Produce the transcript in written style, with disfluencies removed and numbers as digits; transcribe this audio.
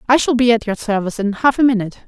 I shall be at your service in half a minute.